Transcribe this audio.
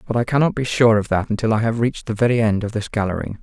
but I cannot be sure of that until I have reached the very end of this gallery.